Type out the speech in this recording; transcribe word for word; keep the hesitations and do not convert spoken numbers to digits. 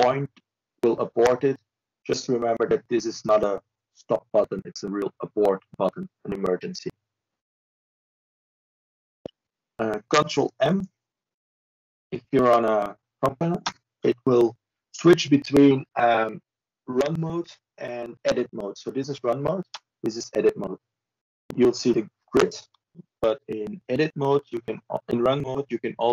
point will abort it, just remember that this is not a stop button, it's a real abort button, an emergency. Uh, Control M, if you're on a compiler, it will switch between um, run mode and edit mode. So this is run mode, this is edit mode. You'll see the grid, but in edit mode, you can, in run mode, you can also